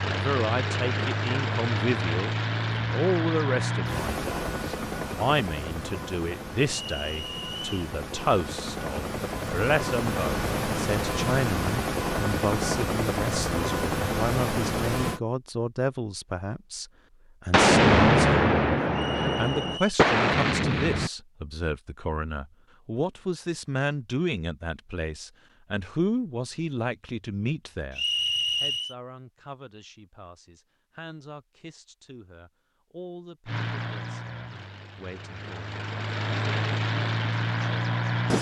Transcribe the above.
Whenever I take it in convivial, all the rest of my days, I mean to do it this day to the toast of bless 'em both, said Chinaman, convulsively restless with one of his many gods or devils, perhaps, and smiles. And the question comes to this, observed the coroner. What was this man doing at that place, and who was he likely to meet there? Heads are uncovered as she passes, hands are kissed to her, all the people bless her, waiting for her.